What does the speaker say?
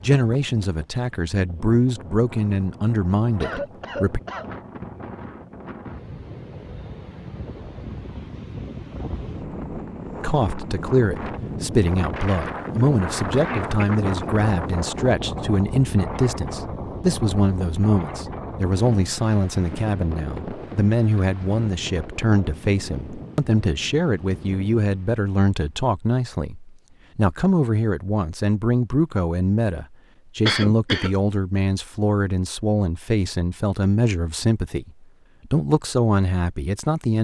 Generations of attackers had bruised, broken, and undermined it. Coughed to clear it, spitting out blood, a moment of subjective time that is grabbed and stretched to an infinite distance. This was one of those moments. There was only silence in the cabin now. The men who had won the ship turned to face him. Want them to share it with you, you had better learn to talk nicely. Now come over here at once and bring Bruco and Meta. Jason looked at the older man's florid and swollen face and felt a measure of sympathy. Don't look so unhappy. It's not the end.